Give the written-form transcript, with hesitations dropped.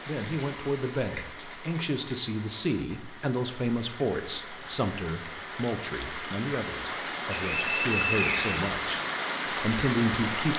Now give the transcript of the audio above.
Then he went toward the bay, anxious to see the sea and those famous forts, Sumter, Moultrie, and the others, of which he had heard so much, intending to keep